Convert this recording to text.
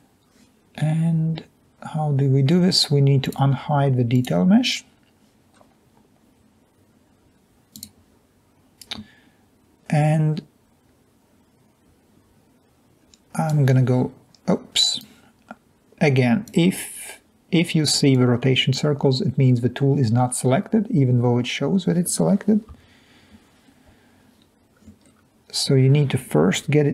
And how do we do this? We need to unhide the detail mesh. And I'm gonna go, oops, again, if you see the rotation circles, it means the tool is not selected, even though it shows that it's selected. So you need to first get